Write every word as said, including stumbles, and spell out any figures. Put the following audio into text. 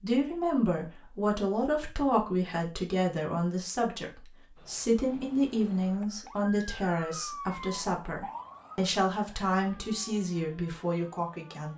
Do you remember what a lot of talk we had together on this subject, sitting in the evenings on the terrace after supper? I shall have time to seize you before you cock again.